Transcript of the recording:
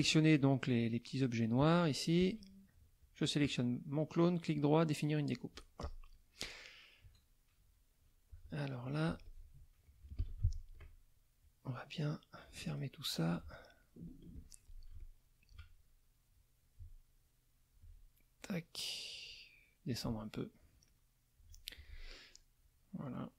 Sélectionner donc les petits objets noirs ici. Je sélectionne mon clone, clic droit, définir une découpe. Voilà. Alors là, on va bien fermer tout ça. Tac. Descendre un peu. Voilà.